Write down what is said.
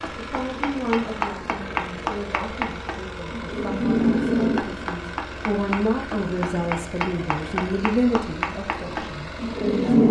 For not overzealous believers in the divinity of fortune.